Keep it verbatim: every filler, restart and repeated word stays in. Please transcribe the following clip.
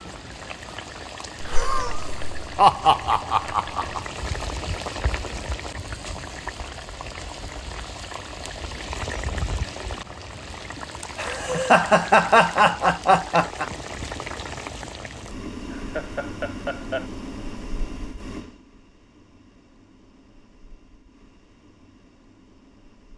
(no speech)